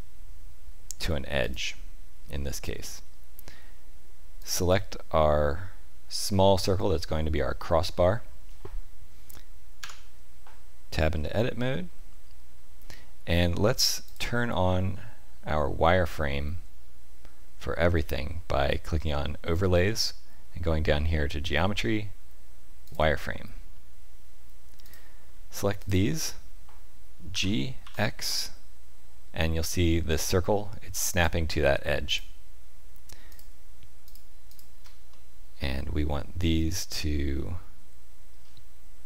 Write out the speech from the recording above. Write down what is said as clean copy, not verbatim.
to an edge in this case. Select our small circle that's going to be our crossbar. Tab into edit mode, and let's turn on our wireframe for everything by clicking on overlays and going down here to geometry, wireframe. Select these, G, X, and you'll see this circle, it's snapping to that edge. And we want these to